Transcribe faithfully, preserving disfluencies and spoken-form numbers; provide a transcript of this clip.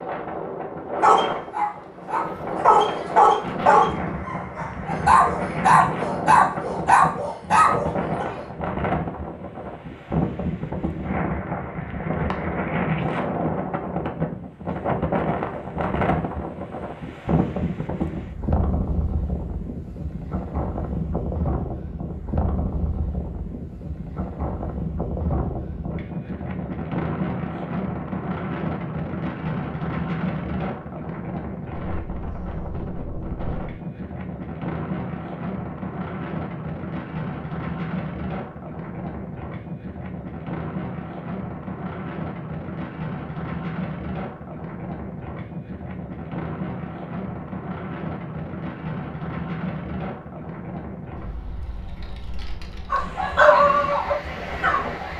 (no speech)